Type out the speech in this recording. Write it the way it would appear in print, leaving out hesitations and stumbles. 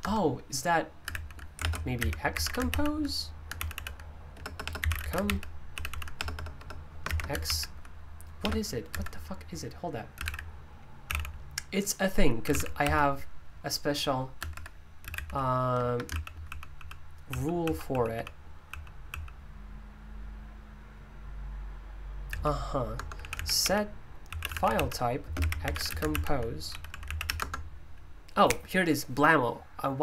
Oh, is that maybe Xcompose? What is it? What the fuck is it? Hold up. It's a thing, because I have a special rule for it. Set file type Xcompose. Oh, here it is, Blammo.